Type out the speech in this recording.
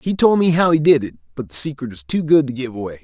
He told me how he did it, but the secret is too good to give away.